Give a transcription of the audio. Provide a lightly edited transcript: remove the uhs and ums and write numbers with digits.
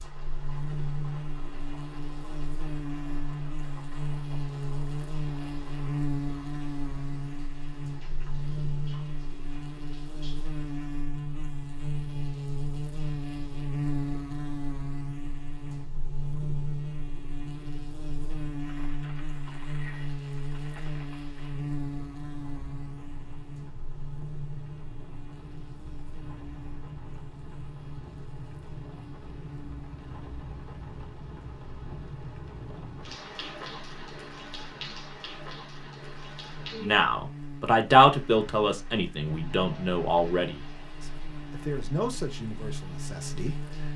Now, but I doubt if they'll tell us anything we don't know already. If there is no such universal necessity,